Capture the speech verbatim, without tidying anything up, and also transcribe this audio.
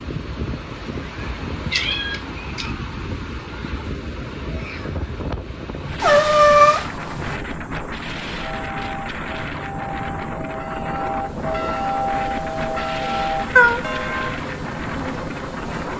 (no speech)